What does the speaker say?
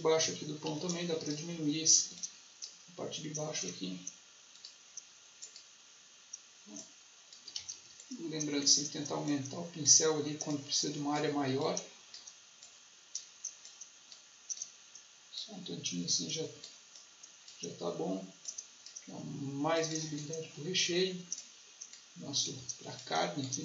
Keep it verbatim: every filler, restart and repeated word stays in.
Baixo aqui do pão também, dá para diminuir esse, a parte de baixo aqui. Lembrando sempre tentar aumentar o pincel ali quando precisa de uma área maior. Só um tantinho assim já já está bom. Dá mais visibilidade para o recheio. Nosso para a carne aqui.